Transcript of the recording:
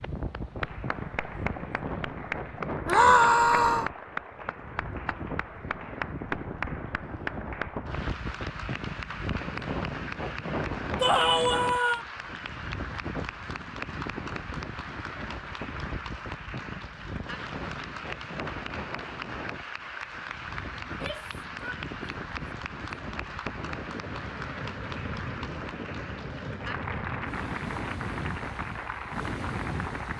(no speech)